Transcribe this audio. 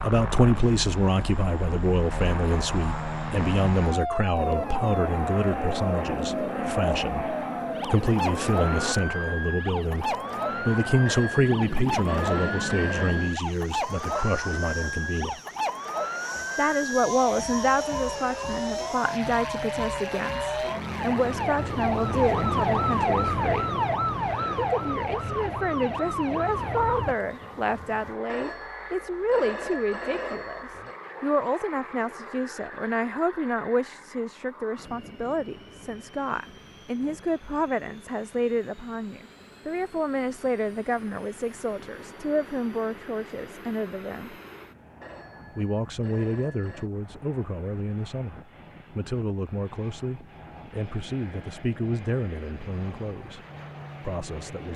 About 20 places were occupied by the royal family and suite, and beyond them was a crowd of powdered and glittered personages of fashion, completely filling the center of the little building. Though the king so frequently patronized the local stage during these years that the crush was not inconvenient. That is what Wallace and thousands of Scotchmen have fought and died to protest against, and what Scotchmen will do until their country is free. Think of your intimate friend addressing you as father, laughed Adelaide. It's really too ridiculous. You are old enough now to do so, and I hope you not wish to shirk the responsibility, since God, in his good providence, has laid it upon you. 3 or 4 minutes later, the governor with 6 soldiers, 2 of whom bore torches, entered the room. We walked some way together towards Overcall early in the summer. Matilda looked more closely and perceived that the speaker was Derriman in plain clothes, process that was